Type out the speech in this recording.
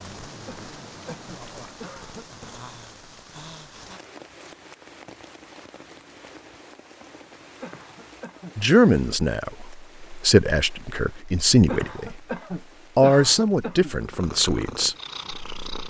Germans now, said Ashton-Kirk insinuatingly, are somewhat different from the Swedes.